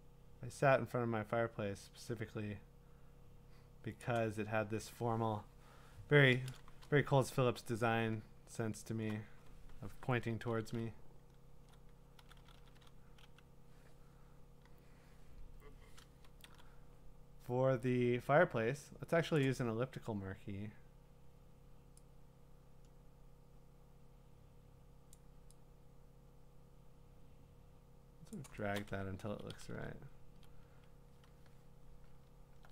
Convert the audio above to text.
I sat in front of my fireplace specifically because it had this formal, very Coles Phillips design sense to me of pointing towards me. For the fireplace, let's actually use an elliptical marquee. Let's drag that until it looks right.